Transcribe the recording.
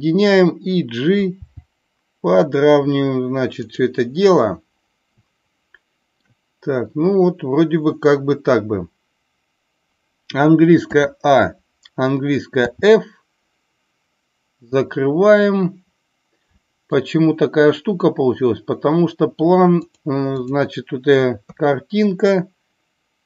Соединяем и G, подравниваем, значит, все это дело. Так, ну вот вроде бы как бы так бы. Английская А, английская F. Закрываем. Почему такая штука получилась? Потому что план, значит, вот эта картинка